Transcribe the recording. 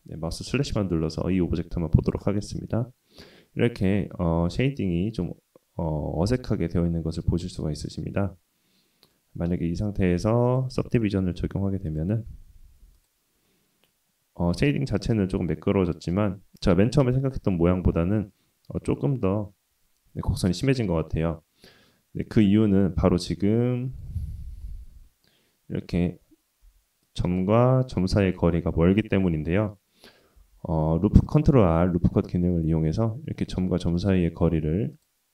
네, 마우스 슬래시만 눌러서 이 오브젝트만 보도록 하겠습니다. 이렇게 쉐이딩이 좀 어색하게 되어 있는 것을 보실 수가 있으십니다. 만약에 이 상태에서 सब디비전을 적용하게 되면은 쉐이딩 자체는 조금 매끄러워졌지만 제가 맨 처음에 생각했던 모양보다는 조금 더 곡선이 심해진 것 같아요. 네, 그 이유는 바로 지금 이렇게 점과 점 사이의 거리가 멀기 때문인데요. 루프 컨트롤 R, 루프 컷 기능을 이용해서 이렇게 점과 점 사이의 거리를